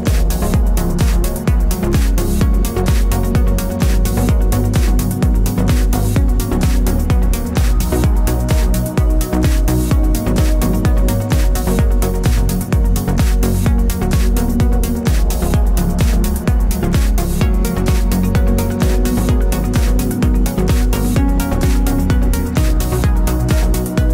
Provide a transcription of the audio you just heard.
(no speech)